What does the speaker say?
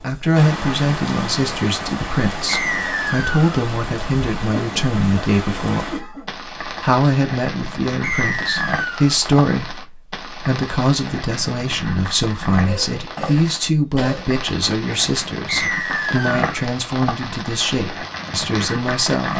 After I had presented my sisters to the prince, I told them what had hindered my return the day before, how I had met with the young prince, his story, and the cause of the desolation of so fine a city. "These 2 black bitches are your sisters, whom I have transformed into this shape, sisters and myself.